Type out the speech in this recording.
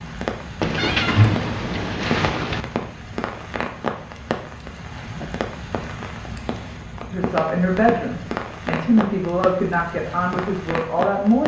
Herself in her bedroom, and Timothy below could not get on with his work all that morning.